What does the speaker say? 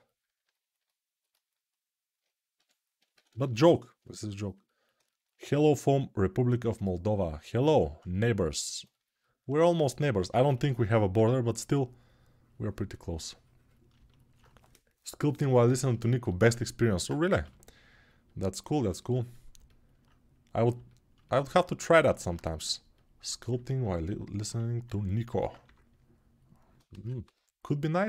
But joke. This is a joke. Hello from Republic of Moldova. Hello, neighbors. We're almost neighbors. I don't think we have a border, but still, we're pretty close. Sculpting while listening to Nico. Best experience. Oh, really? That's cool, that's cool. I would have to try that sometimes. Sculpting while listening to Nico. Could be nice.